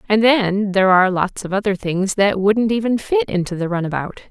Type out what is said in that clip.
And then there are lots of other things that wouldn't even fit into the runabout.